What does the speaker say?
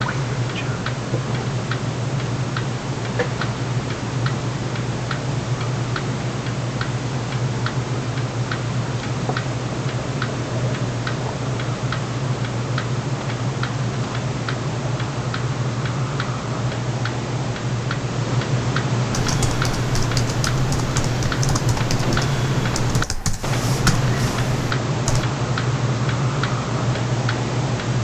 (no speech)